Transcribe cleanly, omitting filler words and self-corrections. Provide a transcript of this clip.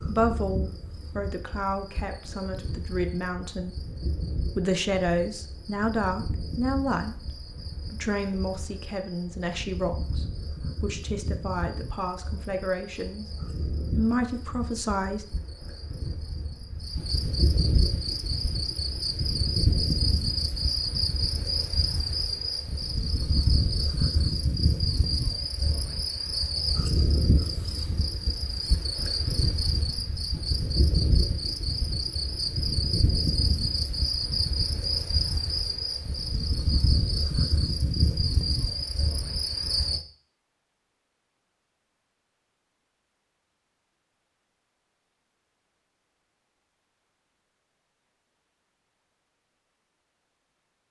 Above all rode the cloud-capped summit of the dread mountain, with the shadows, now dark, now light, betraying the mossy caverns and ashy rocks, which testified the past conflagrations, and might have prophesied